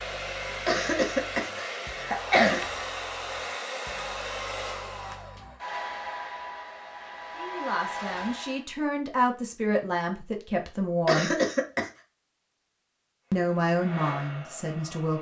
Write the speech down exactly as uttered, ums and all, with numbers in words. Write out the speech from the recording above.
Last time, she turned out the spirit lamp that kept them warm. "Know my own mind," said Mister Wilkins.